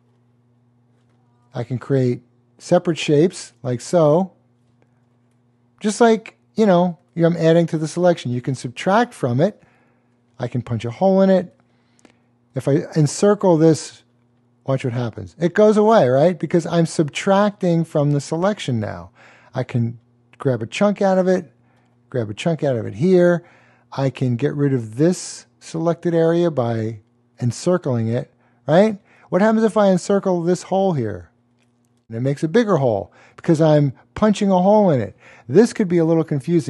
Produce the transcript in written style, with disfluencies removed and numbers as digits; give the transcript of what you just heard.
I can create separate shapes like so. Just like, you know, I'm adding to the selection. You can subtract from it. I can punch a hole in it. If I encircle this, watch what happens. It goes away, right? Because I'm subtracting from the selection now. I can grab a chunk out of it, grab a chunk out of it here. I can get rid of this selected area by encircling it, right? What happens if I encircle this hole here? And it makes a bigger hole because I'm punching a hole in it. This could be a little confusing.